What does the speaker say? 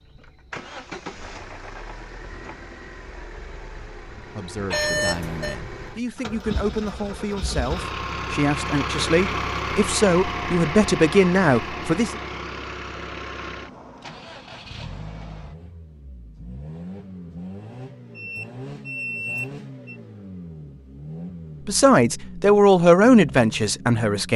observed the dying man. Do you think you can open the hole for yourself? She asked anxiously. If so, you had better begin now, for this... Besides, there were all her own adventures and her escape.